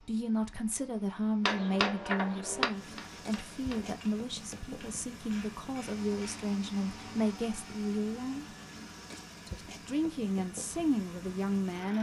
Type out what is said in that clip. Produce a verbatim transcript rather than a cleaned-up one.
Do you not consider the harm you may be doing yourself, and fear that malicious people seeking the cause of your estrangement may guess the real one? Drinking and singing with a young man